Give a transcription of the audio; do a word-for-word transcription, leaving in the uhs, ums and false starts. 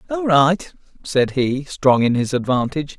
"All right," said he, strong in his advantage.